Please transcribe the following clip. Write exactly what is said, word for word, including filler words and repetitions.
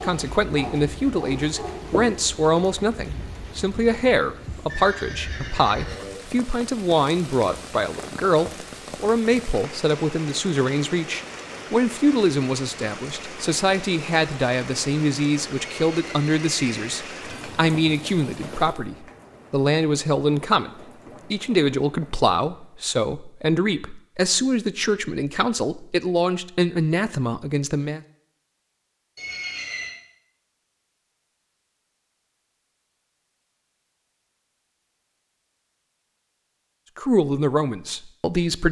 Consequently, in the feudal ages, rents were almost nothing. Simply a hare, a partridge, a pie, a few pints of wine brought by a little girl, or a maypole set up within the suzerain's reach. When feudalism was established, society had to die of the same disease which killed it under the Caesars. I mean accumulated property. The land was held in common. Each individual could plow, sow, and reap. As soon as the church met in council, it launched an anathema against the man. Cruel than the Romans. All these